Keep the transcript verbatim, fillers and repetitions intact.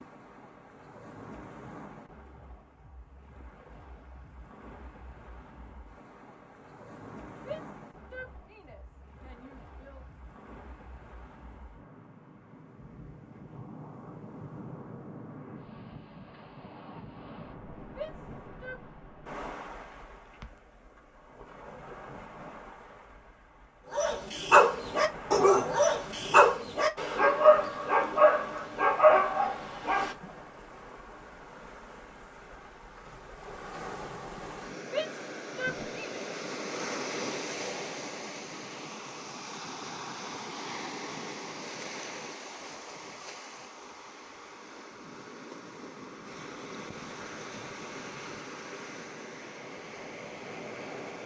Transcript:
Mister Penis, can you build? Mister